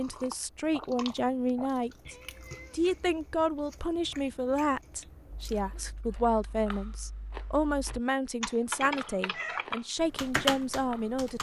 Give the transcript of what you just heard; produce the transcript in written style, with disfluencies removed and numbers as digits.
into the street one January night. Do you think God will punish me for that? She asked with wild vehemence, almost amounting to insanity, and shaking Jem's arm in order